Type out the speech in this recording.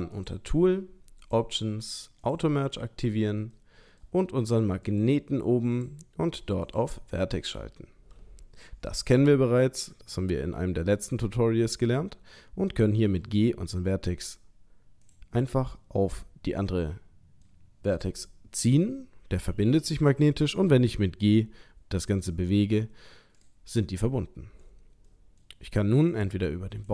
unter Tool, Options, Auto-Merge aktivieren und unseren Magneten oben und dort auf Vertex schalten. Das kennen wir bereits, das haben wir in einem der letzten Tutorials gelernt und können hier mit G unseren Vertex einfach auf die andere Vertex ziehen. Der verbindet sich magnetisch und wenn ich mit G das Ganze bewege, sind die verbunden. Ich kann nun entweder über den